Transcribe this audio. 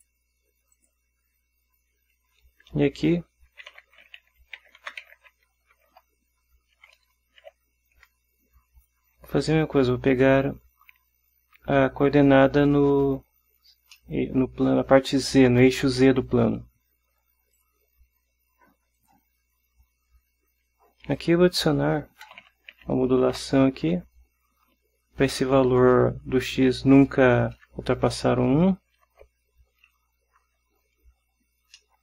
E aqui vou fazer a mesma coisa, vou pegar a coordenada no plano, na parte Z, no eixo Z do plano. Aqui eu vou adicionar uma modulação aqui para esse valor do x nunca ultrapassar o 1.